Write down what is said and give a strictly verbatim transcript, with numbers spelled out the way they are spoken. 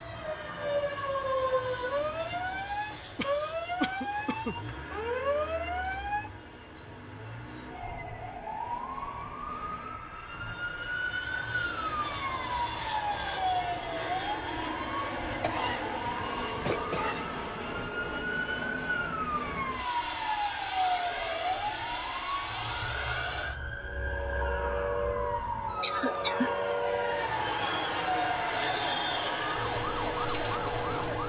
(no speech)